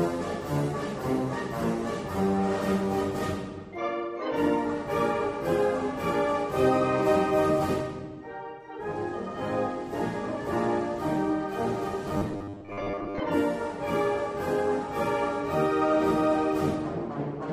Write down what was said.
(no speech)